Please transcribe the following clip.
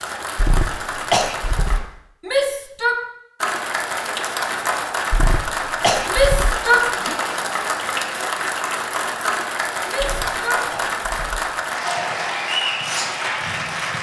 (no speech)